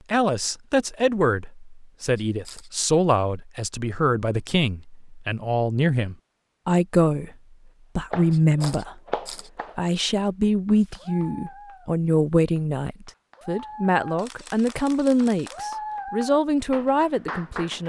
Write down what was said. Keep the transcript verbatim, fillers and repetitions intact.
"Alice, that's Edward," said Edith, so loud as to be heard by the king and all near him. "I go, but remember, I shall be with you on your wedding night." Matlock and the Cumberland Lakes, resolving to arrive at the completion